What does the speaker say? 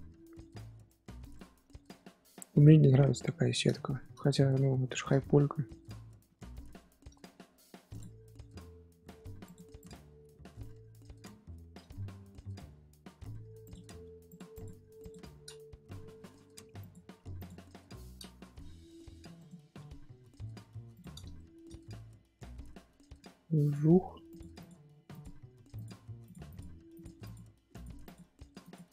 Мне не нравится такая сетка, хотя, ну, это же хайпулька. Жух.